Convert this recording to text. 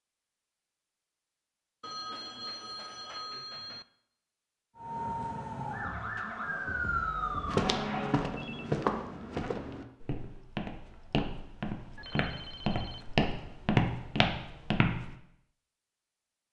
(no speech)